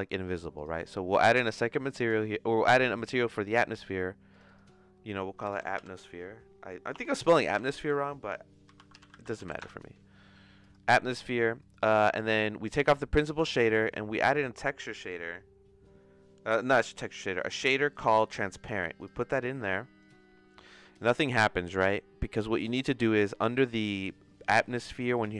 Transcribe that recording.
like invisible, right? So we'll add in a second material here, or we'll add in a material for the atmosphere. You know, we'll call it atmosphere. I think I'm spelling atmosphere wrong, but it doesn't matter for me. Atmosphere, and then we take off the principal shader and we add in a texture shader. Not a texture shader, a shader called transparent. We put that in there. Nothing happens, right? Because what you need to do is under the atmosphere, when you